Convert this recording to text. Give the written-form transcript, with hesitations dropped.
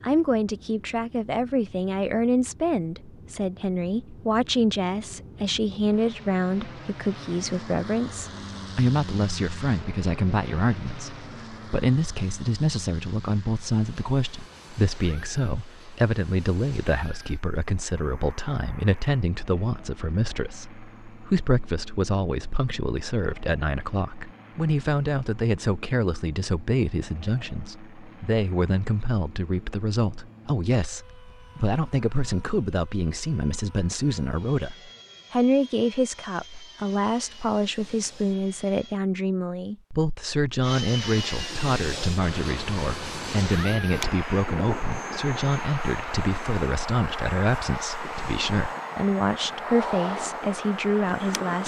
I'm going to keep track of everything I earn and spend, said Henry, watching Jess as she handed round the cookies with reverence. I am not the less your friend because I combat your arguments, but in this case it is necessary to look on both sides of the question. This being so, evidently delayed the housekeeper a considerable time in attending to the wants of her mistress, whose breakfast was always punctually served at 9 o'clock. When he found out that they had so carelessly disobeyed his injunctions, they were then compelled to reap the result. Oh yes, but I don't think a person could without being seen by Mrs. Bensusan or Rhoda. Henry gave his cup a last polish with his spoon and set it down dreamily. Both Sir John and Rachel tottered to Marjorie's door, and demanding it to be broken open, Sir John entered to be further astonished at her absence, to be sure, and watched her face as he drew out his last